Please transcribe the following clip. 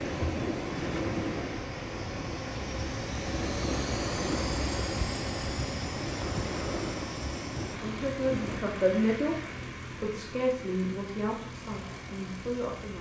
Eventually, because the little, but scarcely was the answer found in 3 of the 9.